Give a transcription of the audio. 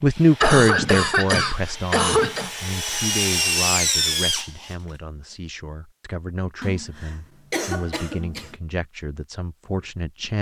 With new courage, therefore, I pressed on, and in 2 days arrived at a wretched hamlet on the seashore, discovered no trace of him, and was beginning to conjecture that some fortunate chance